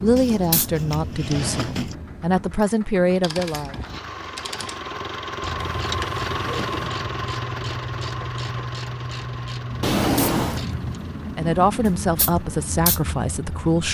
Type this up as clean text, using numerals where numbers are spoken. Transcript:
Lily had asked her not to do so, and at the present period of their lives, and had offered himself up as a sacrifice at the cruel